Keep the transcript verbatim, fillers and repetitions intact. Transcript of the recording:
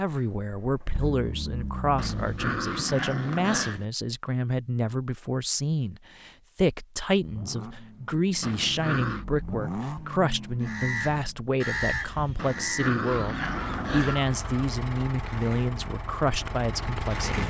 Everywhere were pillars and cross archings of such a massiveness as Graham had never before seen, thick Titans of greasy, shining brickwork crushed beneath the vast weight of that complex city world, even as these anemic millions were crushed by its complexity.